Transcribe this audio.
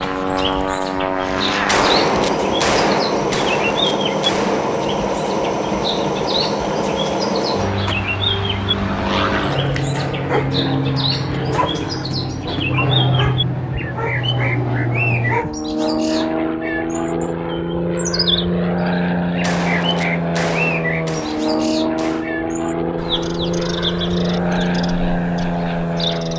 (no speech)